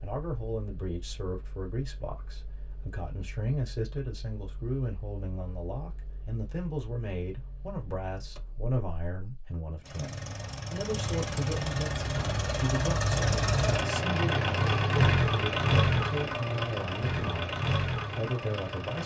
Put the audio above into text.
An auger hole in the breech served for a grease box. A cotton string assisted a single screw in holding on the lock, and the thimbles were made, one of brass, one of iron, and one of tin. Another sort forgotten bedside to the drop set, a single wire fitted with vertical hanging around the knob held it there like a bicycle